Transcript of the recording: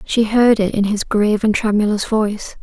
She heard it in his grave and tremulous voice,